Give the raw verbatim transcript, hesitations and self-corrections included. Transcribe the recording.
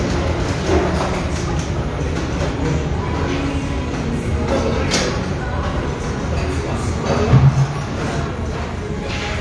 (no speech)